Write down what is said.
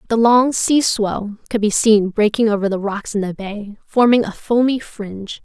The long sea swell could be seen breaking over the rocks in the bay, forming a foamy fringe.